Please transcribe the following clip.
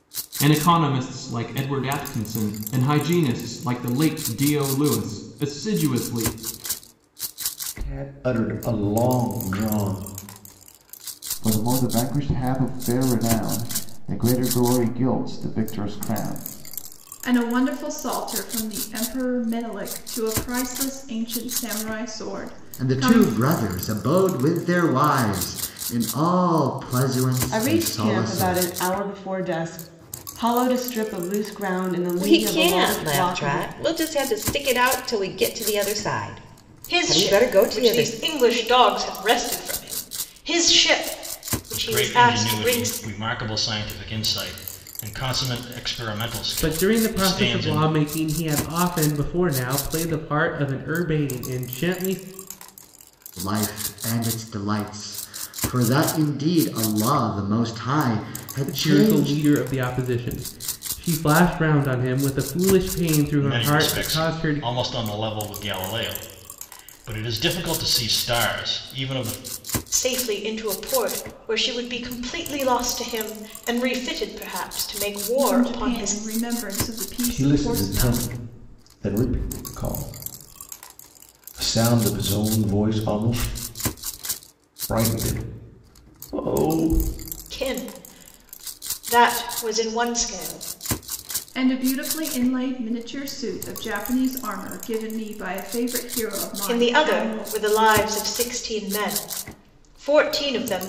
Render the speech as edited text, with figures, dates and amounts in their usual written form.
And economists like Edward Atkinson and hygienists like the late D.O. Lewis assiduously. Cat uttered a long drawn. For the more the vanquished have of fair renown, the greater glory gilds the victor's crown. And a wonderful psalter from the Emperor Menelik to a priceless ancient samurai sword. And the two brothers abode with their wives in all pleasance. I reached camp about an hour before dusk, hollowed a strip of loose ground in the lee of a large block. We'll just have to stick it out till we get to the other side. His ship, better go to which these English dogs have wrested from him. His ship, which he was asked to bring. Remarkable scientific insight and consummate experimental skill. But during the process of lawmaking, he had often, before now, played the part of an urbane and gently life and its delights, for that indeed Allah the Most High had cheered the leader of the opposition. She flashed round on him with a foolish pain through her heart that caused her to almost on the level with Galileo. But it is difficult to see stars, even of the safely into a port where she would be completely lost to him and refitted perhaps to make war upon his remembrance of the peace. He listened intently, then repeated the call. The sound of his own voice almost frightened him. Oh, kin. That was in one scale. And a beautifully inlaid miniature suit of Japanese armor given me by a favorite hero of mine. In the other were the lives of 16 men, 14 of them